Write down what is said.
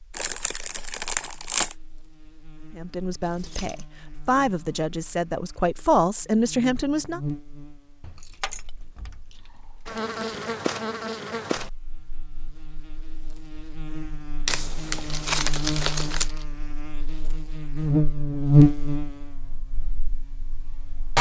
Hampton was bound to pay. 5 of the judges said that was quite false, and Mr. Hampton was not.